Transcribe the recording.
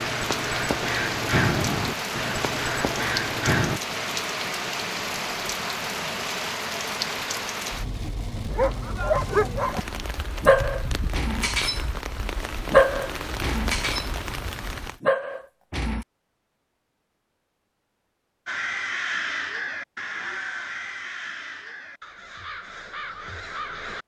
(no speech)